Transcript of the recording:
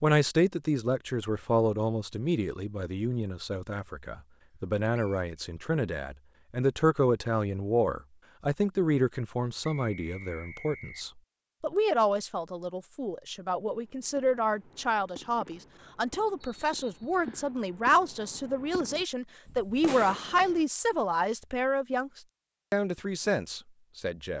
When I state that these lectures were followed almost immediately by the Union of South Africa, the banana riots in Trinidad, and the Turco-Italian War, I think the reader can form some idea of their importance. But we had always felt a little foolish about what we considered our childish hobbies, until the professor's words suddenly roused us to the realization that we were a highly civilized pair of youngsters. Down to 3 cents, said Jeff.